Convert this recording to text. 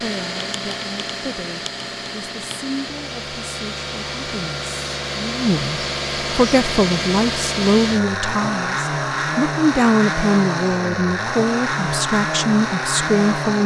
Or that activity is the symbol of the search for happiness. Forgetful of life's lowlier ties, looking down upon the world in the cold abstraction of scornful